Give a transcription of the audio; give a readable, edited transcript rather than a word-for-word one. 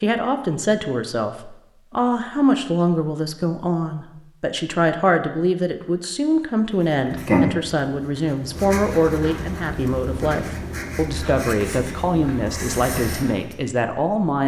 She had often said to herself, how much longer will this go on? But she tried hard to believe that it would soon come to an end, and her son would resume his former orderly and happy mode of life. Full discovery that the call you missed is likely to make is that all minds